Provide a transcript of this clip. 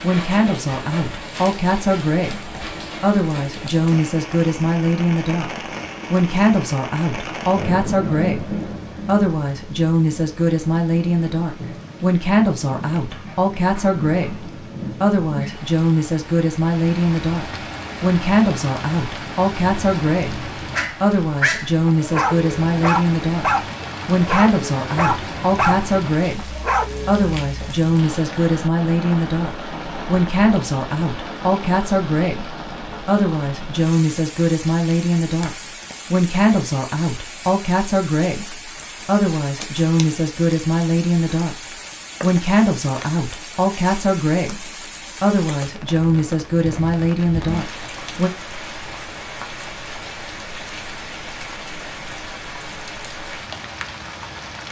When candles are out, all cats are grey. Otherwise, Joan is as good as my lady in the dark. When candles are out, all cats are grey. Otherwise, Joan is as good as my lady in the dark. When candles are out, all cats are grey. Otherwise, Joan is as good as my lady in the dark. When candles are out, all cats are grey. Otherwise, Joan is as good as my lady in the dark. When candles are out, all cats are grey. Otherwise, Joan is as good as my lady in the dark. When candles are out, all cats are grey. Otherwise, Joan is as good as my lady in the dark. When candles are out, all cats are grey. Otherwise, Joan is as good as my lady in the dark. When candles are out, all cats are grey. Otherwise, Joan is as good as my lady in the dark.